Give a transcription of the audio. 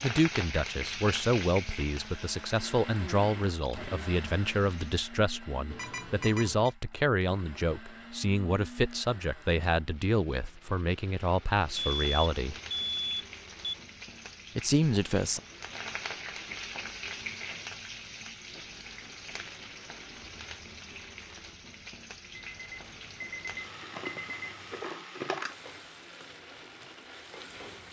The Duke and Duchess were so well pleased with the successful and droll result of the adventure of the Distressed One that they resolved to carry on the joke, seeing what a fit subject they had to deal with for making it all pass for reality. It seems at first